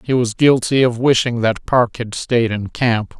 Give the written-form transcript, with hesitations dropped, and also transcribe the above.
He was guilty of wishing that Park had stayed in camp.